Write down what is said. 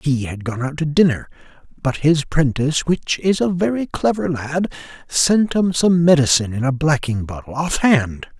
He had gone out to dinner, but his prentice, which is a very clever lad, sent him some medicine in a blacking bottle, offhand,